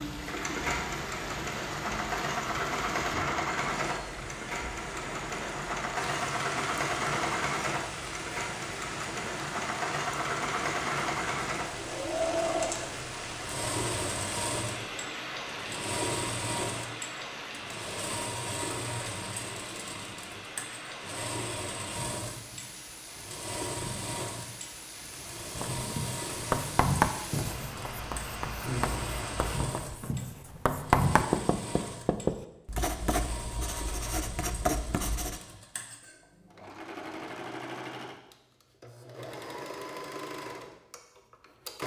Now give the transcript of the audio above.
(no speech)